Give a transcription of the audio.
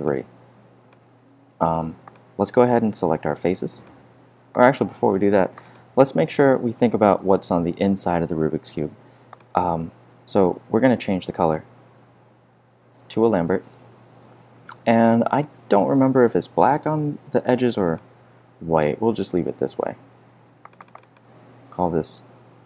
3. Let's go ahead and select our faces. Or actually, before we do that, let's make sure we think about what's on the inside of the Rubik's Cube. So we're going to change the color to a Lambert. And I don't remember if it's black on the edges or white. We'll just leave it this way. Call this